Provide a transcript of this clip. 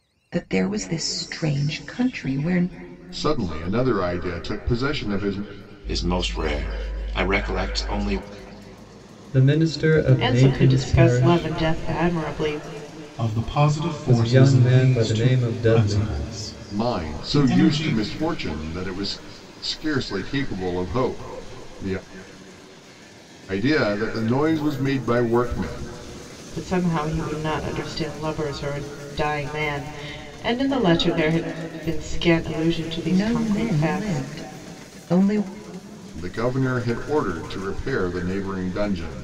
that there was this strange country where... Suddenly another idea took possession of his... is most rare. I recollect only... The minister of Anson could discuss love and death admirably. Of the positive forces... a young man by the name of Dudley. Mind, so used to misfortune that it was scarcely capable of hope. The idea that the noise was made by workmen. But somehow he would not understand lovers or a dying man, and in the letter there had been scant allusion to these concrete facts. Only the governor had ordered to repair the neighboring dungeon.